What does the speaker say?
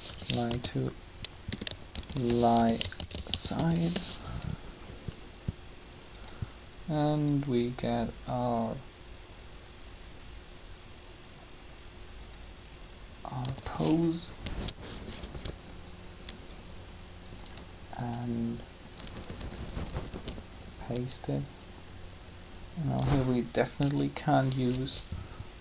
lie to lie side, and we get our pose, and paste it. Now here we definitely can't use